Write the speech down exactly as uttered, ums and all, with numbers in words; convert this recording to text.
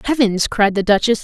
"Heavens!" cried the Duchess.